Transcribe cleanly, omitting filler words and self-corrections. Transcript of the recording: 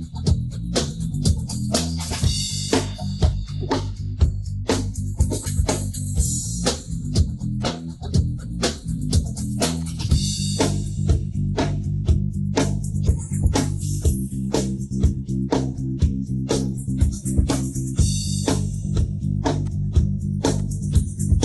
(no speech)